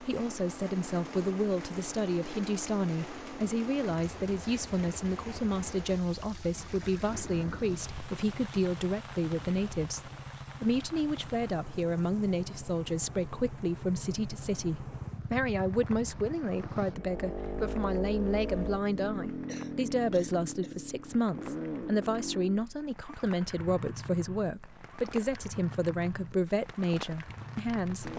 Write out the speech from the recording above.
He also set himself with a will to the study of Hindustani, as he realized that his usefulness in the Quartermaster General's office would be vastly increased if he could deal directly with the natives. A mutiny which flared up here among the native soldiers spread quickly from city to city. "Marry, I would most willingly," cried the beggar, "but for my lame leg and blind eye." These durbars lasted for 6 months, and the Viceroy not only complimented Roberts for his work, but gazetted him for the rank of brevet major. Hans,